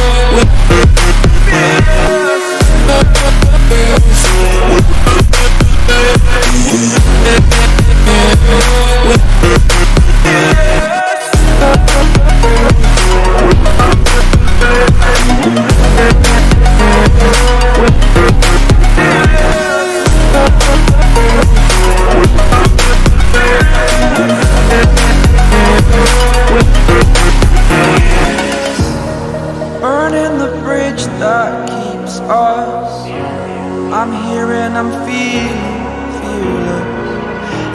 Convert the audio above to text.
Burning the bridge that keeps us. I'm here and I'm feeling